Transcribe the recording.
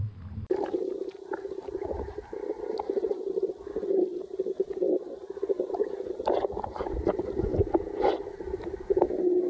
(no speech)